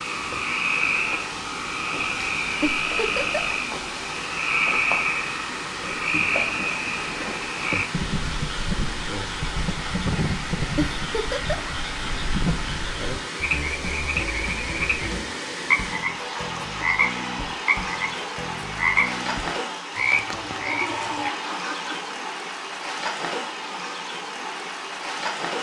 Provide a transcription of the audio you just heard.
(no speech)